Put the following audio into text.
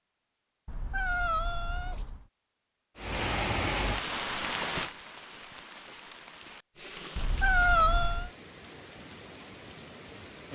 (no speech)